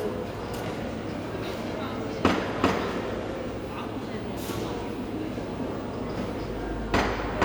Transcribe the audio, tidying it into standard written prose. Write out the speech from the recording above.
(no speech)